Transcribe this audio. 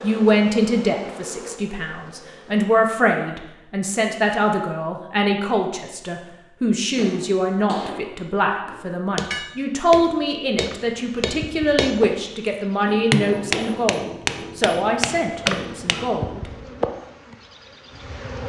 You went into debt for £60 and were afraid and sent that other girl, Annie Colchester, whose shoes you are not fit to black, for the money. You told me in it that you particularly wished to get the money in notes and gold, so I sent notes and gold.